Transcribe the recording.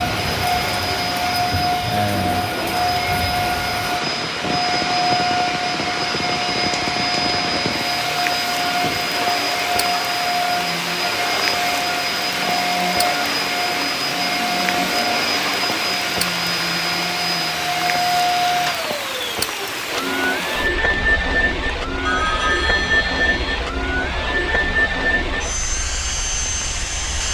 (no speech)